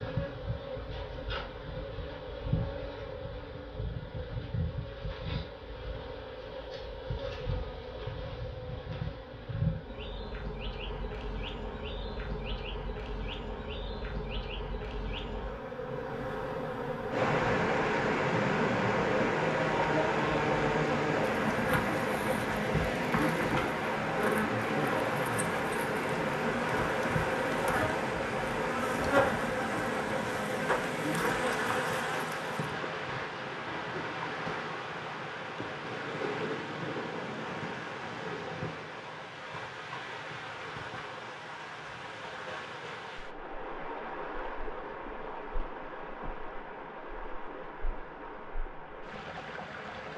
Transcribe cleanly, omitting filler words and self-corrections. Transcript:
(no speech)